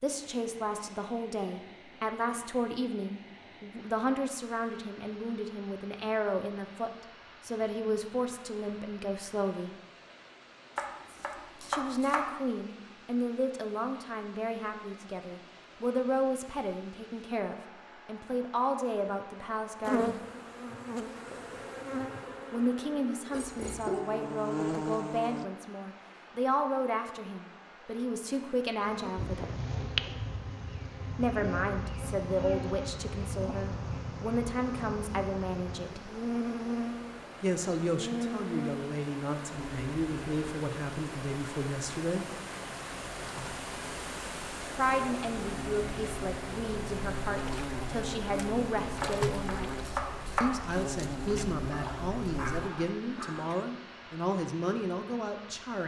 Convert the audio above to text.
This chase lasted the whole day. At last, toward evening, the hunters surrounded him and wounded him with an arrow in the foot, so that he was forced to limp and go slowly. She was now queen, and they lived a long time very happily together, where the roe was petted and taken care of, and played all day about the palace garden. When the king and his huntsmen saw the white roe with the gold band once more, they all rode after him, but he was too quick and agile for them. "Never mind," said the old witch to console her. "When the time comes, I will manage it." Yes, Alyosha, tell your young lady not to be angry with me for what happened the day before yesterday. Pride and envy grew apace like weeds in her heart, till she had no rest day or night. I'll send Kuzma back all he has ever given me tomorrow, and all his money, and I'll go out charring.